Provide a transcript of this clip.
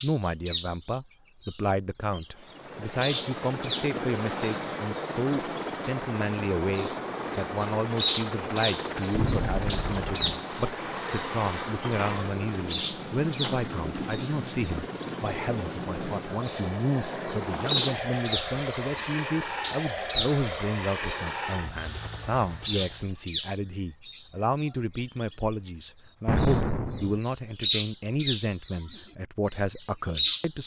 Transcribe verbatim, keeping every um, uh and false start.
"No, my dear Vampa," replied the Count. "Besides, you compensate for your mistakes in so gentlemanly a way that one almost feels obliged to you for having committed them." "But," said Franz, looking around him uneasily, "where is the Viscount? I do not see him. By heavens, if my heart once, you knew that the young gentleman was a friend of his Excellency, I would blow his brains out with my own hand. Now, your Excellency," added he, "allow me to repeat my apologies, and I hope you will not entertain any resentment at what has occurred."